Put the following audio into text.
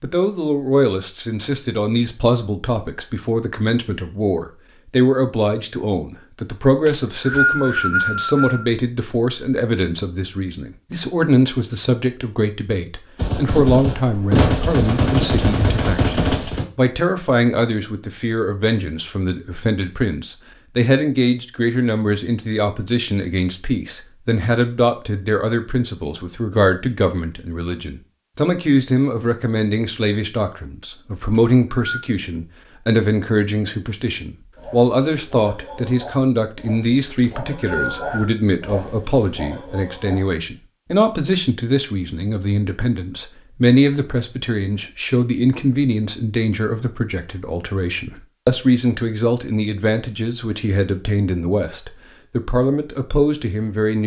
But though the Royalists insisted on these plausible topics before the commencement of war, they were obliged to own that the progress of civil commotions had somewhat abated the force and evidence of this reasoning. This ordinance was the subject of great debate, and for a long time rent Parliament and city into factions. By terrifying others with the fear of vengeance from the offended prince, they had engaged greater numbers into the opposition against peace than had adopted their other principles with regard to government and religion. Some accused him of recommending slavish doctrines, of promoting persecution, and of encouraging superstition, while others thought that his conduct in these three particulars would admit of apology and extenuation. In opposition to this reasoning of the Independents, many of the Presbyterians showed the inconvenience and danger of the projected alteration. Thus reason to exult in the advantages which he had obtained in the West, the Parliament opposed to him very